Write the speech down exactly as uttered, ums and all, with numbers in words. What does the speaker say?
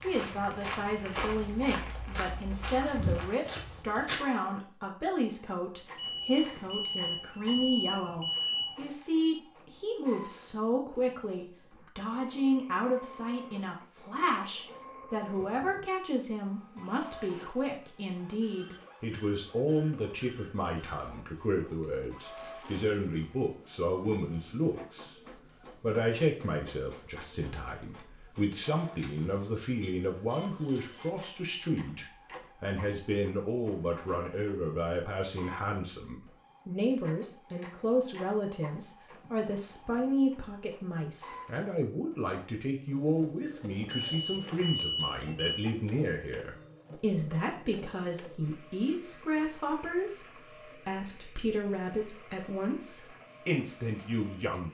He is about the size of Billy Mink, but instead of the rich, dark brown of Billy's coat, his coat is a creamy yellow. You see, he moves so quickly, dodging out of sight in a flash, that whoever catches him must be quick indeed. It was on the tip of my tongue to quote the words, "His only books are woman's looks." But I checked myself just in time, with something of the feeling of one who has crossed a street and has been all but run over by a passing hansom. Neighbors and close relatives are the spiny pocket mice. And I would like to take you all with me to see some friends of mine that live near here. Is that because he eats grasshoppers? Asked Peter Rabbit at once. Instant, you young